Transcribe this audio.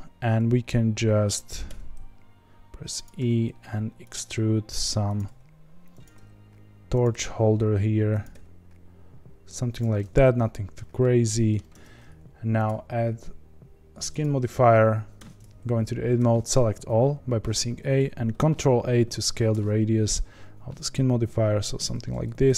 and we can just press E and extrude some torch holder here, something like that, nothing too crazy. And now add a skin modifier, go into the edit mode, select all by pressing A and Ctrl A to scale the radius of the skin modifier, so something like this.